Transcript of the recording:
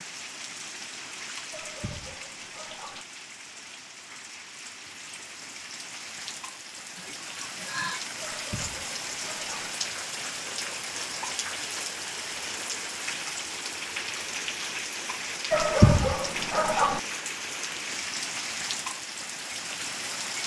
(no speech)